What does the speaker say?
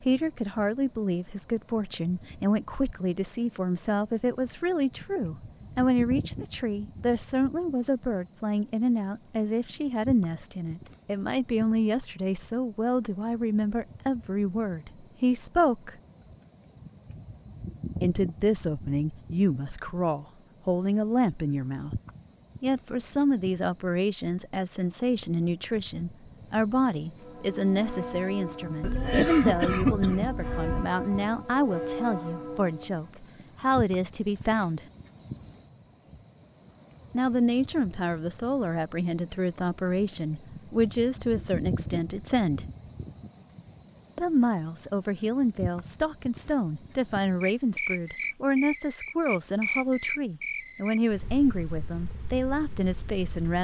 Peter could hardly believe his good fortune, and went quickly to see for himself if it was really true. And when he reached the tree, there certainly was a bird flying in and out as if she had a nest in it. It might be only yesterday, so well do I remember every word. He spoke. "Into this opening you must crawl, holding a lamp in your mouth." Yet for some of these operations, as sensation and nutrition, our body is a necessary instrument. Even though you will never climb the mountain now, I will tell you, for a joke, how it is to be found. Now the nature and power of the soul are apprehended through its operation, which is to a certain extent its end. The miles over hill and vale, stock and stone, to find a raven's brood or a nest of squirrels in a hollow tree. And when he was angry with them, they laughed in his face and ran